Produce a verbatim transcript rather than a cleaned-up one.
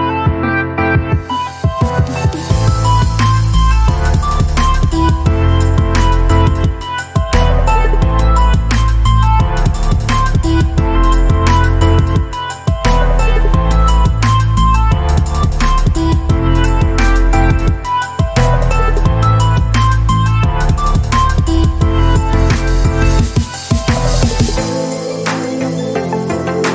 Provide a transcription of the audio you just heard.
(no speech)